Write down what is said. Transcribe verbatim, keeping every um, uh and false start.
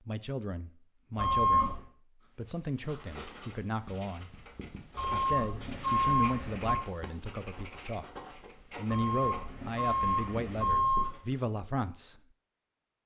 My children, my children. But something choked him. He could not go on. Instead, he turned and went to the blackboard and took up a piece of chalk. And then he wrote, high up in big white letters, Vive la France!